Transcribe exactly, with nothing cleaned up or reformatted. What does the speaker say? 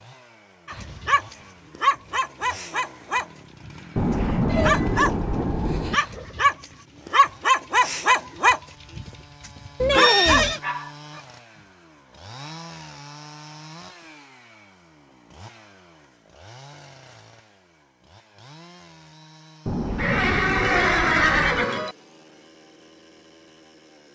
(no speech)